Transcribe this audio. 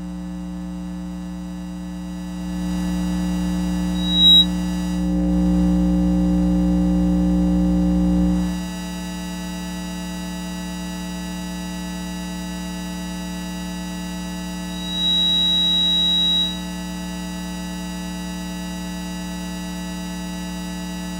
(no speech)